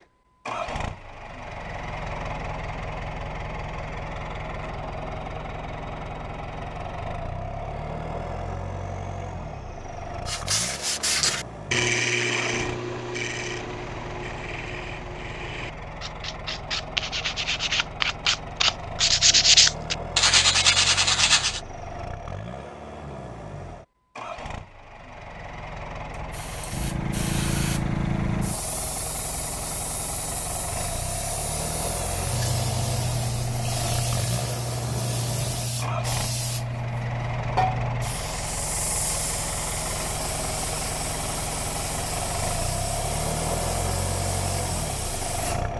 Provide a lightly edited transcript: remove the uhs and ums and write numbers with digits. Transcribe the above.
(no speech)